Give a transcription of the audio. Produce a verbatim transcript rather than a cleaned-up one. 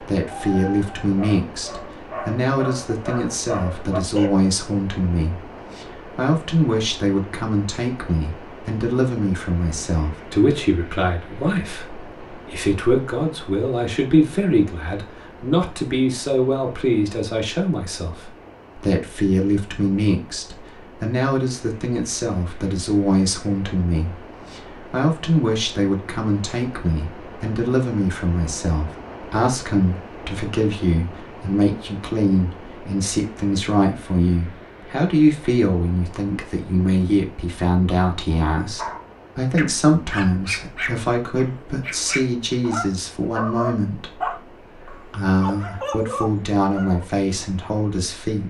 That fear left me next, and now it is the thing itself that is always haunting me. I often wish they would come and take me, and deliver me from myself. To which he replied, Wife, if it were God's will, I should be very glad not to be so well pleased as I show myself. That fear left me next, and now it is the thing itself that is always haunting me. I often wish they would come and take me, and deliver me from myself. Ask him to forgive you, and make you clean, and set things right for you. How do you feel when you think that you may yet be found out, he asked. I think sometimes, if I could but see Jesus for one moment, I would fall down on my face and hold his feet,